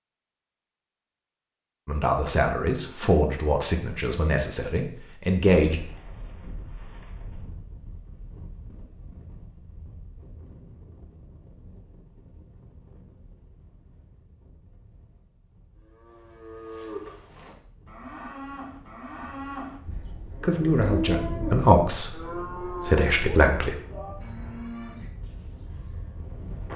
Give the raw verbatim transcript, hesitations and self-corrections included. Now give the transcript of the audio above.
and other salaries, forged what signatures were necessary, engaged of neuralgia. An ox, said Ashley blankly.